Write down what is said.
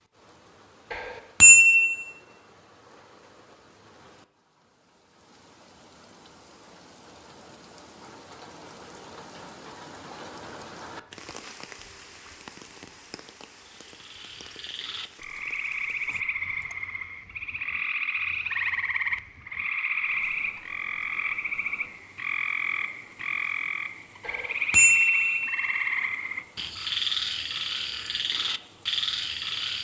(no speech)